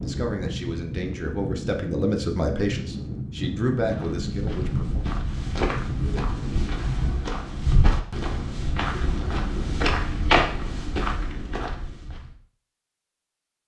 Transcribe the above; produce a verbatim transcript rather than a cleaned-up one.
Discovering that she was in danger of overstepping the limits of my patience, she drew back with a skill which performed.